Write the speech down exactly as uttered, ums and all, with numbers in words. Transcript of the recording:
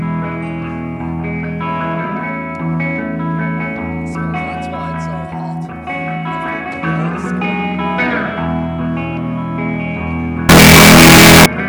(no speech)